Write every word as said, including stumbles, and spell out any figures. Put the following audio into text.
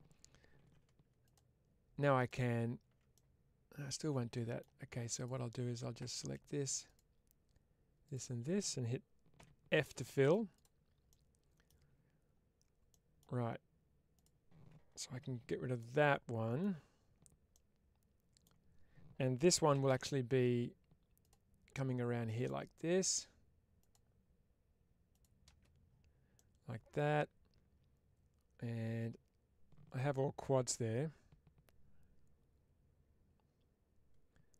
Now I can, I still won't do that. Okay, so what I'll do is I'll just select this, this and this and hit F to fill. Right, so I can get rid of that one. And this one will actually be coming around here like this. Like that. And I have all quads there.